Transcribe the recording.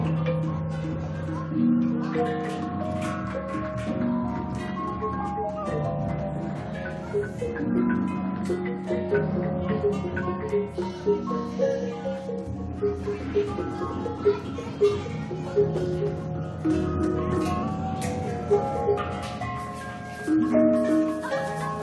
(no speech)